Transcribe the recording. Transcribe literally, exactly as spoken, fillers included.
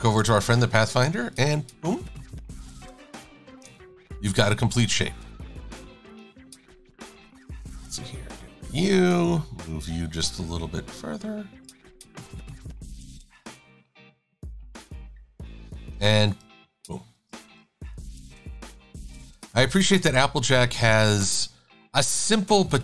Go over to our friend, the Pathfinder, and boom. You've got a complete shape. Let's see here. You, move you just a little bit further. And boom. I appreciate that Applejack has a simple but